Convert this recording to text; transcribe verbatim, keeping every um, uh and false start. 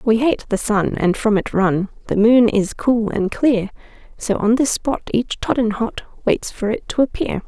We hate the sun, and from it run. The moon is cool and clear, so on this spot each Toddin hot waits for it to appear.